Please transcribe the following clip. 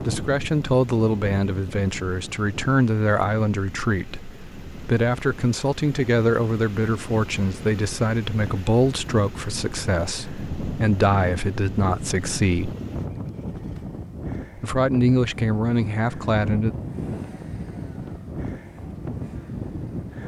Discretion told the little band of adventurers to return to their island retreat, but after consulting together over their bitter fortunes, they decided to make a bold stroke for success and die if it did not succeed. The frightened English came running half-clad into